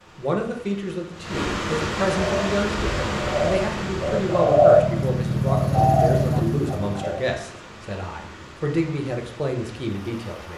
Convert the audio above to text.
One of the features of the team is the presence of a young defender, and they have to be pretty well rehearsed before Mr. Rockefeller dares let them loose amongst our guests, said I, for Digby had explained the scheme in detail to me.